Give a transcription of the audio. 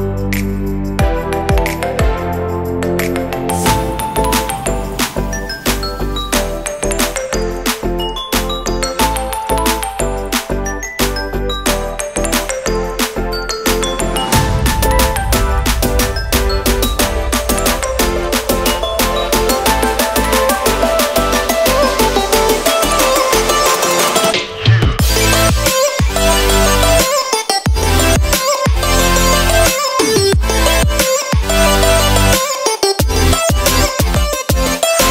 (no speech)